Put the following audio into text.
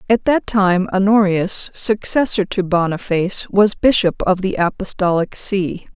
At that time, Honorius, successor to Boniface, was bishop of the Apostolic See.